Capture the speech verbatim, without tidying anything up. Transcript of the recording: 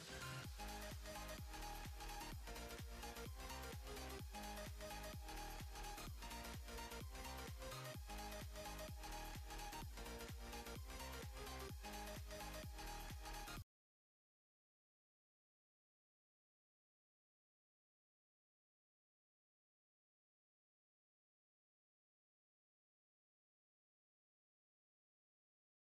(no speech)